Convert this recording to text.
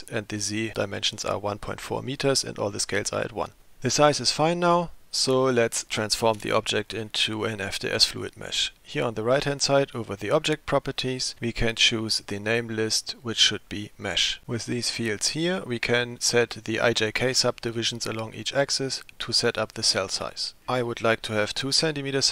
and the Z dimensions are 1.4 meters and all the scales are at 1. The size is fine now, so let's transform the object into an FDS fluid mesh. Here on the right hand side over the object properties we can choose the name list, which should be mesh. With these fields here we can set the IJK subdivisions along each axis to set up the cell size. I would like to have 2 cm